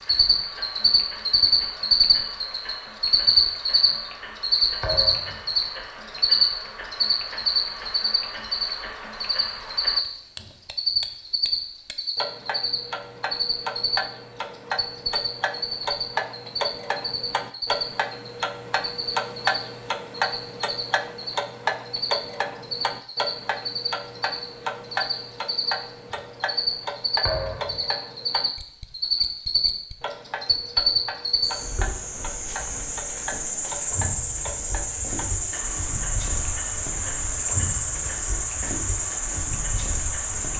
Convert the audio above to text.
(no speech)